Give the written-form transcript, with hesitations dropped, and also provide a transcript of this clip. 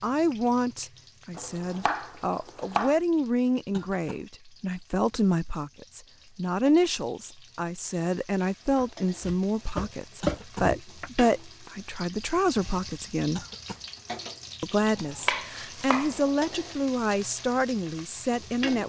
I want, I said, a wedding ring engraved. And I felt in my pockets. Not initials, I said, and I felt in some more pockets. But I tried the trouser pockets again. Gladness. And his electric blue eyes startlingly set Internet